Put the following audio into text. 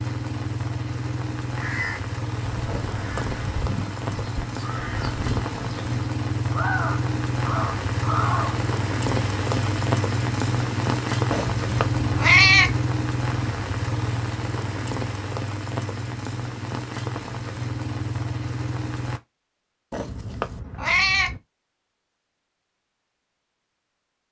(no speech)